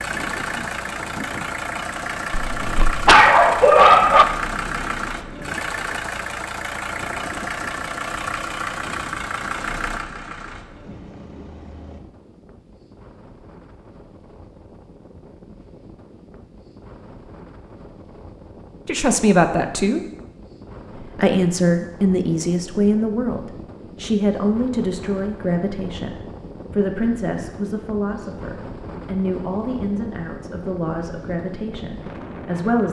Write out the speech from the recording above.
Do you trust me about that too? I answer in the easiest way in the world. She had only to destroy gravitation, for the princess was a philosopher and knew all the ins and outs of the laws of gravitation, as well as